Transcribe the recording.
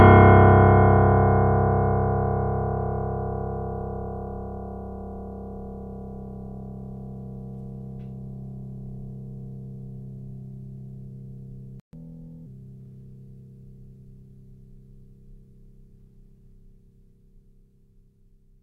(no speech)